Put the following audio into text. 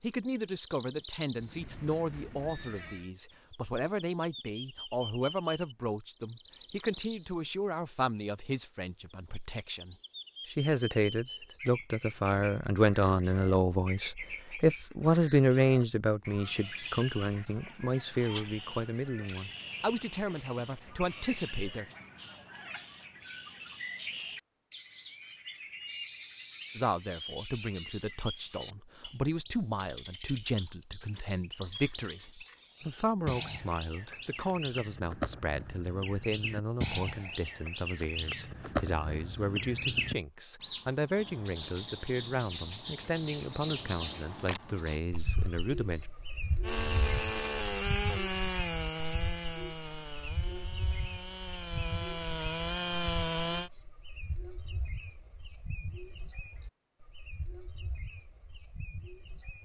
He could neither discover the tendency nor the author of these, but whatever they might be, or whoever might have broached them, he continued to assure our family of his friendship and protection. She hesitated, looked at the fire, and went on in a low voice. If what has been arranged about me should come to anything, my sphere will be quite a middling one. I was determined, however, to anticipate their resolved, therefore, to bring him to the touchstone, but he was too mild and too gentle to contend for victory. Farmer Oak smiled. The corners of his mouth spread till they were within an unimportant distance of his ears. His eyes were reduced to chinks, and diverging wrinkles appeared round them, extending upon his countenance like the rays in a rudiment.